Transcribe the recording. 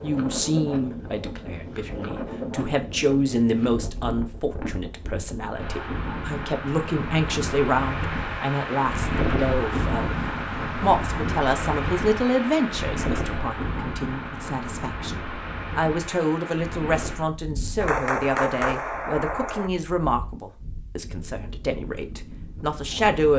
"You seem," I declared bitterly, "to have chosen the most unfortunate personality." I kept looking anxiously round, and at last the blow fell. "Moss will tell us some of his little adventures," Mr. Parker continued with satisfaction. "I was told of a little restaurant in Soho the other day, where the cooking is remarkable. Is concerned, at any rate. Not a shadow